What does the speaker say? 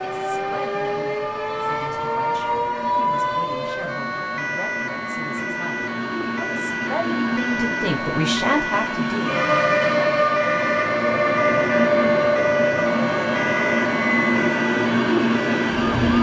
Spread Group says Mr. Welch. He was a leading shareholder and director at Citizens Hub. What's led me to think that we shan't have to deal with it.